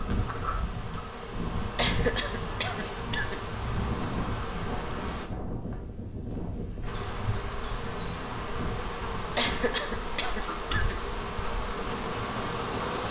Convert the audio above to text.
(no speech)